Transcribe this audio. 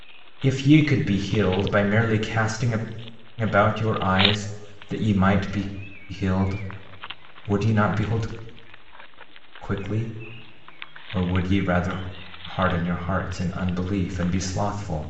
If ye could be healed by merely casting about your eyes that ye might be healed, would ye not be healed quickly? Or would ye rather harden your hearts in unbelief and be slothful?